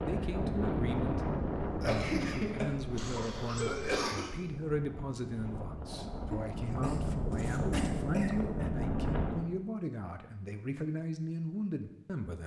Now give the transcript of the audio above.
They came to an agreement, and he shook hands with her upon it and paid her a deposit in advance. So I came out from my ambush to find you, and I killed your bodyguard, and they recognized me and wounded. Remember that.